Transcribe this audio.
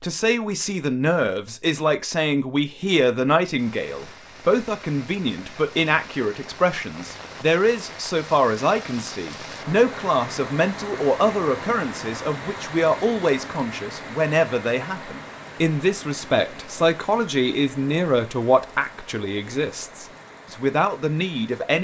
To say we see the nerves is like saying we hear the nightingale. Both are convenient but inaccurate expressions. There is, so far as I can see, no class of mental or other occurrences of which we are always conscious whenever they happen. In this respect, psychology is nearer to what actually exists, without the need of any